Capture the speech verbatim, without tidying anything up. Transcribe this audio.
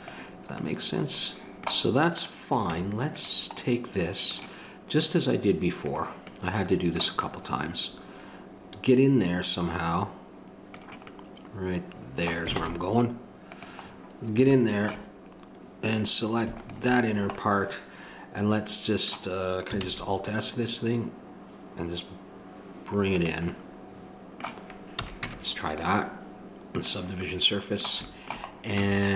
If that makes sense. So that's fine. Let's take this, just as I did before. I had to do this a couple times. Get in there somehow. Right there's where I'm going. Get in there and select that inner part, and let's just, uh, can I just Alt S this thing and just bring it in. Let's try that. The subdivision surface, and